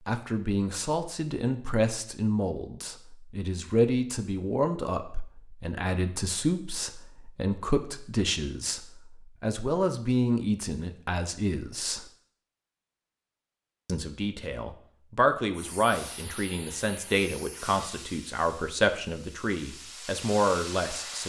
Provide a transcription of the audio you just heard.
After being salted and pressed in molds, it is ready to be warmed up and added to soups and cooked dishes, as well as being eaten as is. Sense of detail. Berkeley was right in treating the sense data which constitutes our perception of the tree as more or less